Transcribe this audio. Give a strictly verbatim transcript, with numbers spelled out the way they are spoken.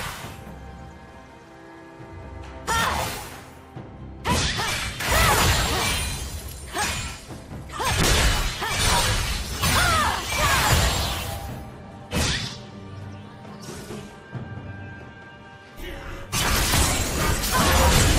(no speech)